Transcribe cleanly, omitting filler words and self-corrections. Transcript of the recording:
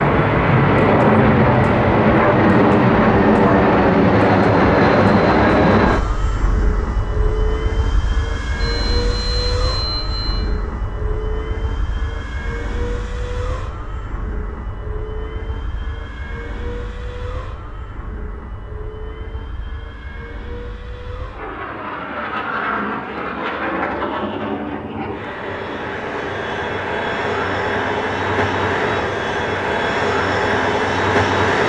(no speech)